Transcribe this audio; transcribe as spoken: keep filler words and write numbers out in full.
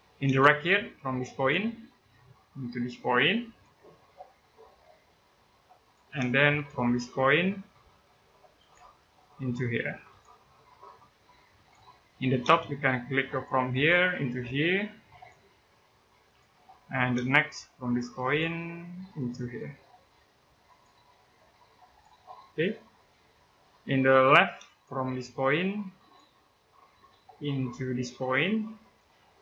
indirect here from this point into this point, and then from this point into here. In the top you can click from here into here, and the next from this point into here. Okay. In the left from this point into this point,